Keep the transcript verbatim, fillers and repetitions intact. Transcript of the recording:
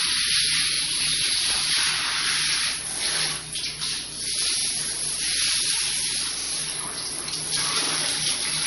(no speech)